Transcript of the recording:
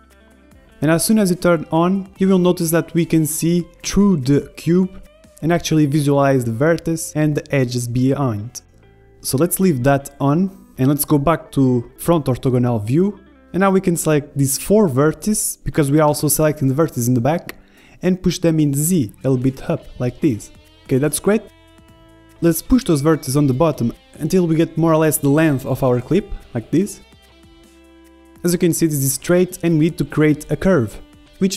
And as soon as it turns on, you will notice that we can see through the cube and actually visualize the vertex and the edges behind. So let's leave that on and let's go back to front orthogonal view. And now we can select these 4 vertices, because we are also selecting the vertices in the back, and push them in Z, a little bit up, like this. Okay, that's great. Let's push those vertices on the bottom until we get more or less the length of our clip, like this. As you can see, this is straight and we need to create a curve, which